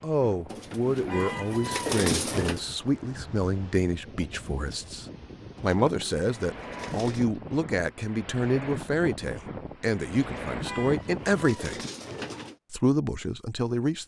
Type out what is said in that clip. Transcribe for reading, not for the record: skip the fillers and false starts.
Oh, would it were always spring in sweetly smelling Danish beech forests. My mother says that all you look at can be turned into a fairy tale, and that you can find a story in everything. Through the bushes until they reach